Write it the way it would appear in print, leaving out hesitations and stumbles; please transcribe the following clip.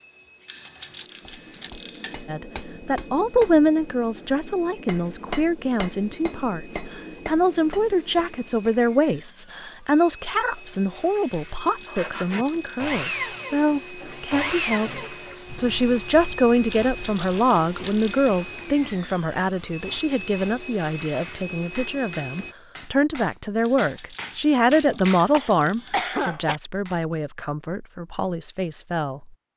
said that all the women and girls dress alike in those queer gowns in 2 parts, and those embroidered jackets over their waists, and those caps and horrible pot-hooks and long curls. Well, can't be helped. So she was just going to get up from her log when the girls, thinking from her attitude that she had given up the idea of taking a picture of them, turned back to their work. "She had it at the model farm," said Jasper by way of comfort, for Polly's face fell.